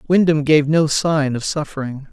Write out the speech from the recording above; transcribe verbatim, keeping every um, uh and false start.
Wyndham gave no sign of suffering.